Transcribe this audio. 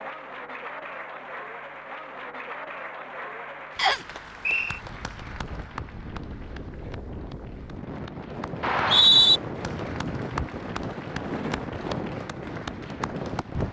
(no speech)